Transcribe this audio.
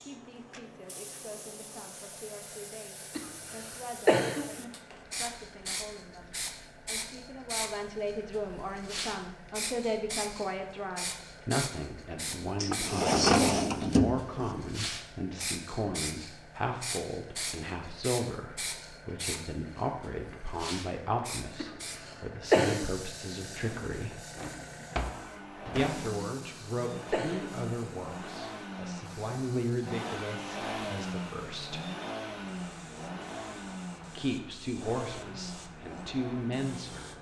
Keep these teachers exposed in the sun for 2 or 3 days. That's weather, practicing holding them. And keep in a well-ventilated room or in the sun until they become quite dry. Nothing at one time is more common than to see coins half gold and half silver, which have been operated upon by alchemists for the same purposes of trickery. He afterwards wrote 3 other works, as sublimely ridiculous as the first. Keeps 2 horses and 2 men servants.